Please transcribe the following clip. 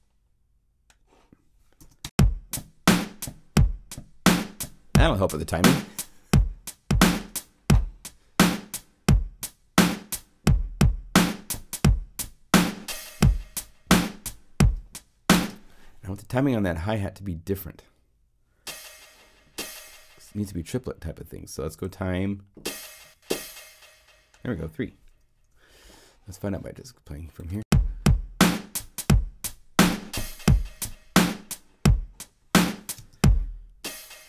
That'll help with the timing. I want the timing on that hi-hat to be different. It needs to be triplet type of thing. So let's go time. There we go, 3. Let's find out by just playing from here.